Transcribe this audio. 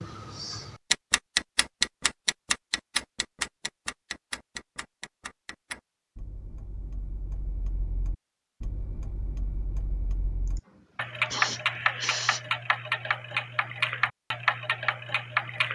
(no speech)